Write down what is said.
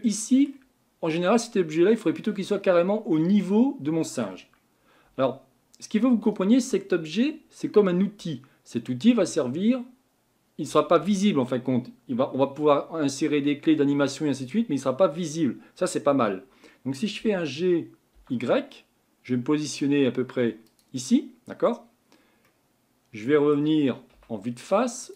Ici, en général, cet objet-là, il faudrait plutôt qu'il soit carrément au niveau de mon singe. Alors, ce qu'il faut que vous compreniez, c'est que cet objet, c'est comme un outil. Cet outil va servir, il ne sera pas visible en fin de compte. On va pouvoir insérer des clés d'animation et ainsi de suite, mais il ne sera pas visible. Ça, c'est pas mal. Donc, si je fais un GY, je vais me positionner à peu près ici, d'accord? Je vais revenir en vue de face.